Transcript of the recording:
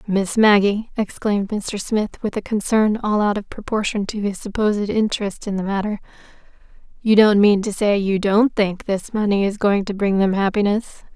"Miss Maggie," exclaimed Mr. Smith with a concern all out of proportion to his supposed interest in the matter, "you don't mean to say you don't think this money is going to bring them happiness?"